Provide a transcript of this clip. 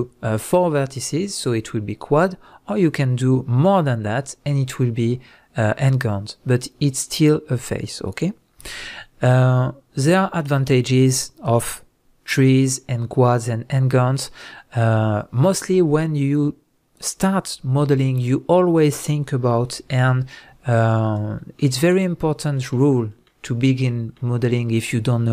4 vertices, so it will be quad, or you can do more than that and it will be n-gond, but it's still a face, okay? There are advantages of trees and quads and n-gonds. Mostly when you start modeling, you always think about, and it's very important rule to begin modeling if you don't know